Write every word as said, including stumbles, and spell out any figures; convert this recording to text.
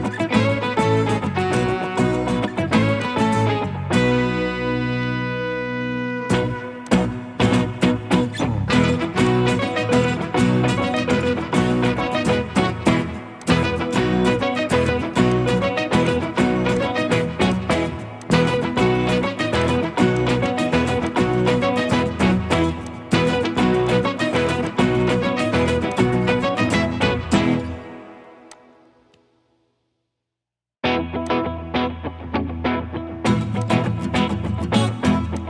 (no speech)